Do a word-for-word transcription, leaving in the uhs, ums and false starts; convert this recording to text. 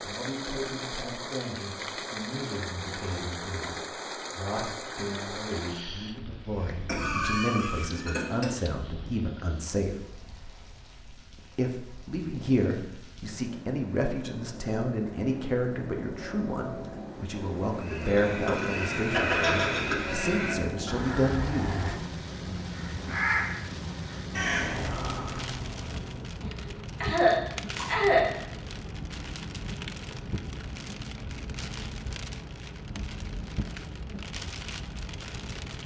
which in many places was unsound and even unsafe. If, leaving here, you seek any refuge in this town in any character but your true one, which you will welcome to bear without molestation, the same service shall be done to you.